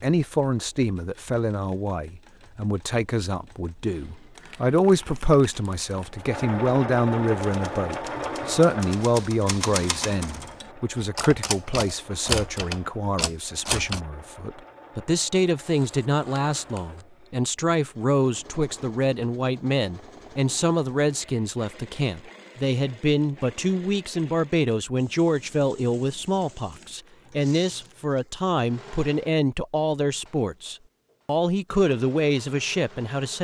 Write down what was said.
Any foreign steamer that fell in our way and would take us up would do. I'd always proposed to myself to getting well down the river in a boat, certainly well beyond Gravesend, which was a critical place for search or inquiry if suspicion were afoot. But this state of things did not last long, and strife rose twixt the red and white men, and some of the redskins left the camp. They had been but 2 weeks in Barbados when George fell ill with smallpox, and this, for a time, put an end to all their sports. All he could of the ways of a ship and how to set